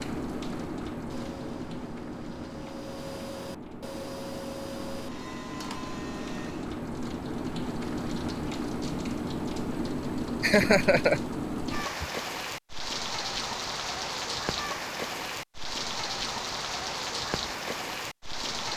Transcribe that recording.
(no speech)